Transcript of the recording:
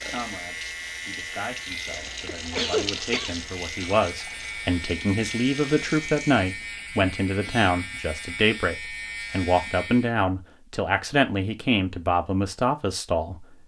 comrade, he disguised himself so that nobody would take him for what he was, and taking his leave of the troop that night, went into the town just at daybreak, and walked up and down till accidentally he came to Baba Mustapha's stall,